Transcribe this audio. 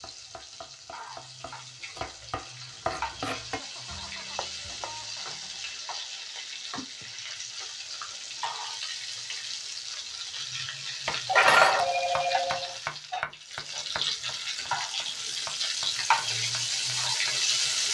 (no speech)